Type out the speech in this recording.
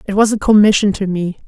It wasn't commissioned to me.